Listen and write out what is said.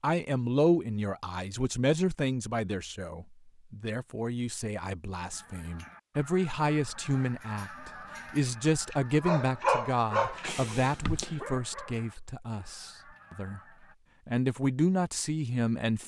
I am low in your eyes, which measure things by their show. Therefore you say I blaspheme. Every highest human act is just a giving back to God of that which he first gave to us. And if we do not see him and